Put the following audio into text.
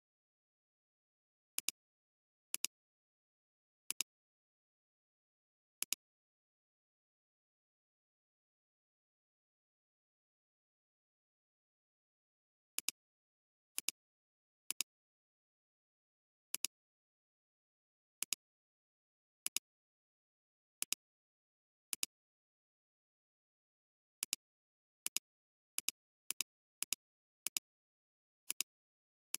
(no speech)